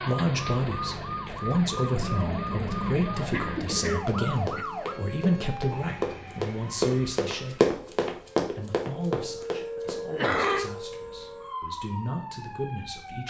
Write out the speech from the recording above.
Large bodies, if once overthrown, are with great difficulty set up again, or even kept erect when once seriously shaken, and the fall of such is always disastrous. It was due not to the goodness of each